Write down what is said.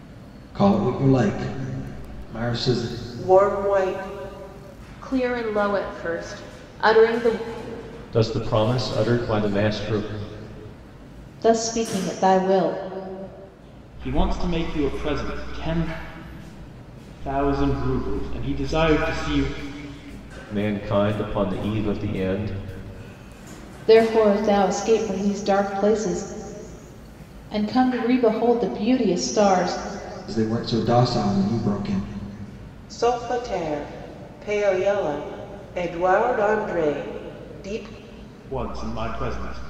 Call it what you like. Myra says warm white. Clear and low at first, uttering the... Does the promise uttered by the master... Thus speaking at thy will. He wants to make you a present, 10,000 rubles, and he desires to see you... Mankind upon the eve of the end. Therefore if thou escape from these dark places, and come to re-behold the beauteous stars... They weren't so docile when you broke in. Solitaire, pale yellow, Edouard André, deep... Once in my presence.